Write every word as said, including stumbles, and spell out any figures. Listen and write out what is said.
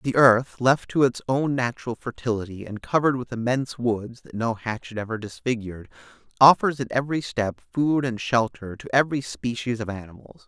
The earth, left to its own natural fertility and covered with immense woods that no hatchet ever disfigured, offers at every step food and shelter to every species of animals.